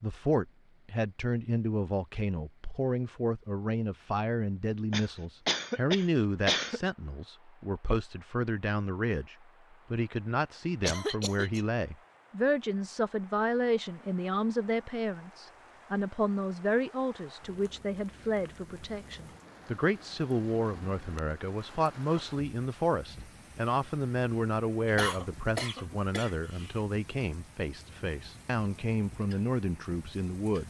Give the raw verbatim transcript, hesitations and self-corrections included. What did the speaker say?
The fort had turned into a volcano, pouring forth a rain of fire and deadly missiles. Harry knew that sentinels were posted further down the ridge, but he could not see them from where he lay. Virgins suffered violation in the arms of their parents, and upon those very altars to which they had fled for protection. The great Civil War of North America was fought mostly in the forest, and often the men were not aware of the presence of one another until they came face to face. Sound came from the Northern troops in the wood.